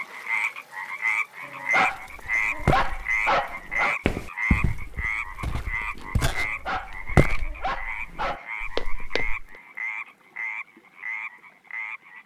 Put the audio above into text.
(no speech)